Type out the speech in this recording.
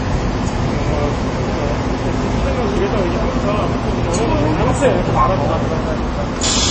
(no speech)